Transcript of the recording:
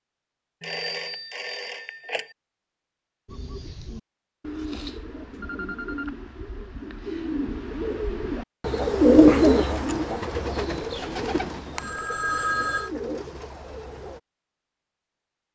(no speech)